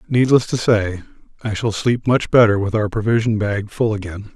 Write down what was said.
Needless to say, I shall sleep much better with our provision bag full again.